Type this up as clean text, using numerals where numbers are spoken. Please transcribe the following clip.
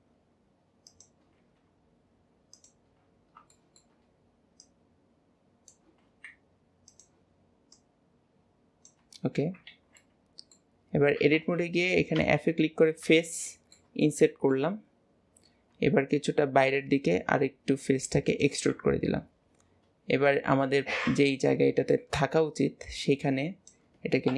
ওকে, এবার এডিট মোডে গিয়ে এখানে এফে ক্লিক করে ফেস ইনসার্ট করলাম। এবার কিছুটা বাইরের দিকে আর একটু ফেসটাকে এক্সট্রুড করে দিলাম। এবার আমাদের যেই জায়গা এটাতে থাকা উচিত সেখানে এটাকে